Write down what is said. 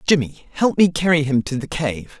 Jimmy, help me carry him to the cave.